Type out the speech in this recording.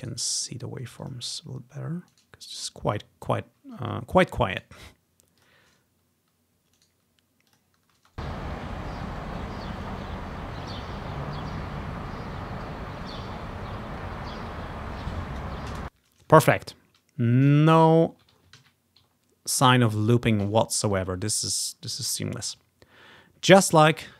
can see the waveforms a little better because it's quite quiet. Perfect. No sign of looping whatsoever. This is seamless. Just like